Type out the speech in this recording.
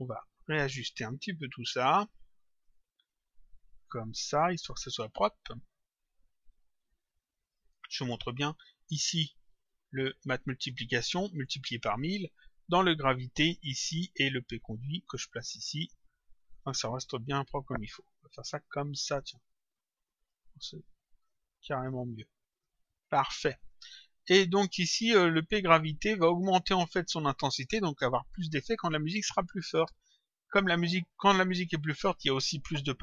on va réajuster un petit peu tout ça. Comme ça, histoire que ce soit propre. Je vous montre bien ici le math multiplication multiplié par 1000. Dans le gravité ici et le P conduit que je place ici. Enfin, ça reste bien propre comme il faut. On va faire ça comme ça, tiens. C'est carrément mieux. Parfait. Et donc ici, le P gravité va augmenter en fait son intensité, donc avoir plus d'effet quand la musique sera plus forte. Comme quand la musique est plus forte, il y a aussi plus de